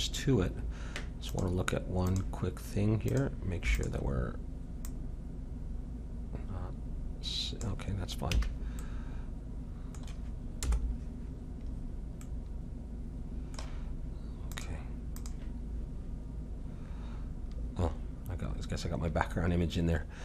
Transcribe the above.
to it. Just want to look at one quick thing here, make sure that we're not, okay, that's fine. Okay. Oh, I guess I got my background image in there.